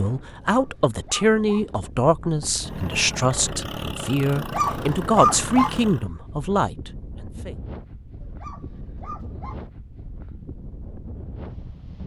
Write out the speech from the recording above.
out of the tyranny of darkness and distrust and fear into God's free kingdom of light and faith.